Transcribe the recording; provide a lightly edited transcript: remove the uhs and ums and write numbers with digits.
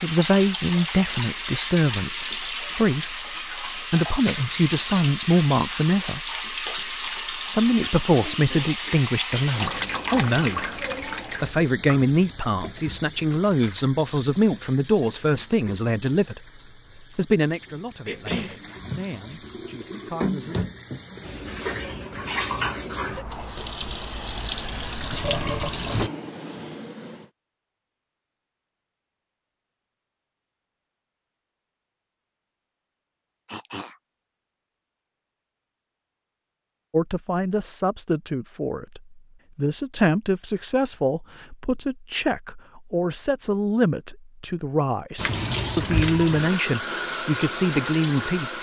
It was a vague, indefinite disturbance, brief, and upon it ensued a silence more marked than ever. Some minutes before, Smith had extinguished the lamp. "Oh no! A favourite game in these parts is snatching loaves and bottles of milk from the doors first thing as they are delivered. There's been an extra lot of it lately. Then, chiefly kindness and..." or to find a substitute for it. This attempt, if successful, puts a check or sets a limit to the rise. With the illumination, we could see the gleaming teeth